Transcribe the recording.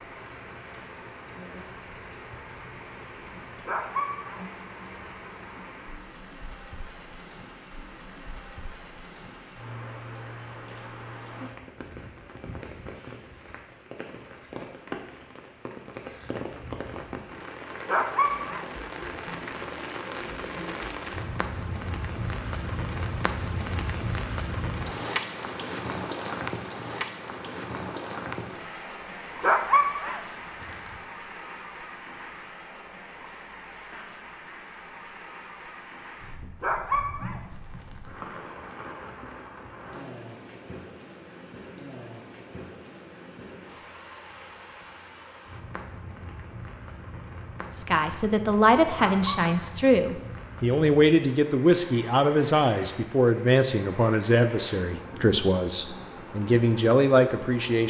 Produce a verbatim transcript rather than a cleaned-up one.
Sky so that the light of heaven shines through. He only waited to get the whiskey out of his eyes before advancing upon his adversary. Actress was, and giving jelly-like appreciation